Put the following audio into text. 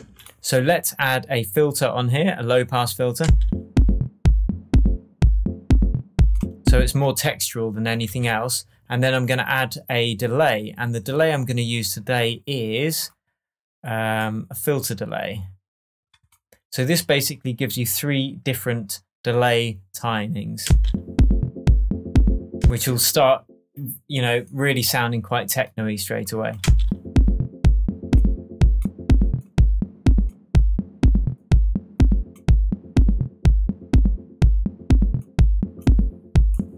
So let's add a filter on here, a low pass filter. So it's more textural than anything else. And then I'm going to add a delay, and the delay I'm going to use today is a filter delay. So this basically gives you 3 different delay timings, which will start, you know, really sounding quite techno-y straight away.